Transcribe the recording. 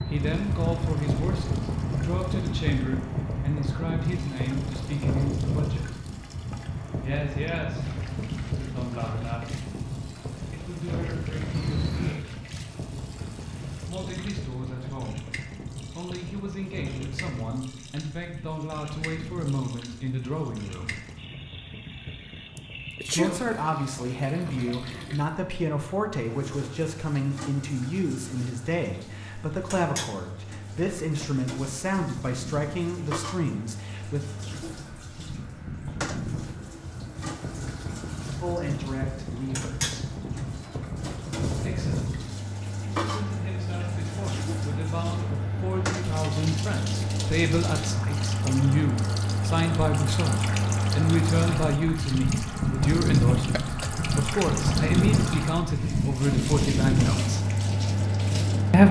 He then called for his horses, drove to the chamber, and inscribed his name to speak against the budget. Yes, yes, said Von Blachelaar. It would do her a great deal of good. Monte Cristo was at home, only he was engaged with someone and begged Danglars to wait for a moment in the drawing room. Mozart obviously had in view not the pianoforte, which was just coming into use in his day, but the clavichord. This instrument was sounded by striking the strings with full and direct levers. Excellent. He presented himself before with a bond of 40,000 francs, payable at sight on you, signed by Rousseau, and returned by you to me, with your endorsement. Of course, I immediately counted it over the 40 banknotes.